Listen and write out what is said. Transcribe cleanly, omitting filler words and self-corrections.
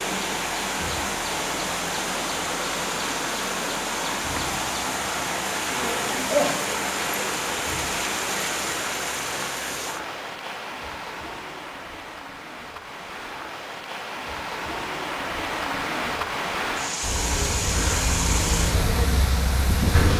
(no speech)